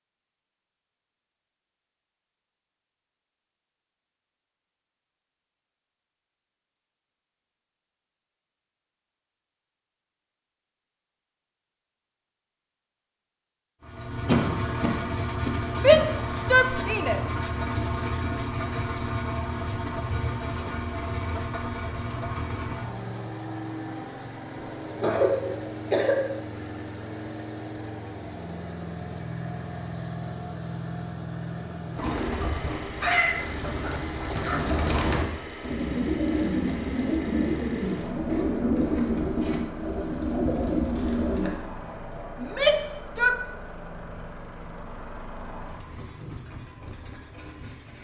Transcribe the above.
(no speech)